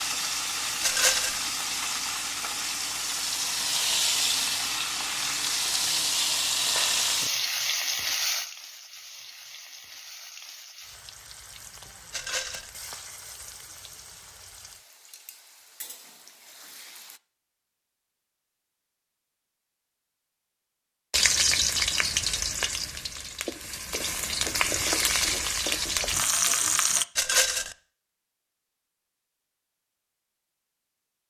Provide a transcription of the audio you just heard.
(no speech)